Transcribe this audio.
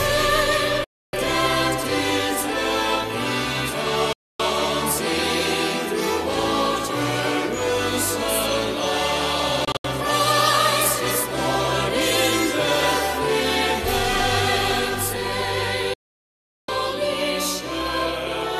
(no speech)